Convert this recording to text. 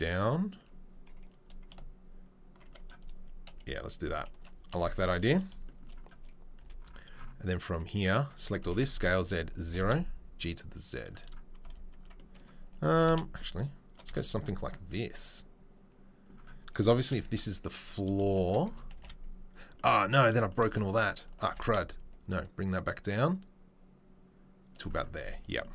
down. Yeah, let's do that. I like that idea. And then from here, select all this, scale Z 0, G to the Z. Actually, let's go something like this. Because obviously if this is the floor... Ah, no, then I've broken all that. Ah, crud. No, bring that back down to about there. Yep.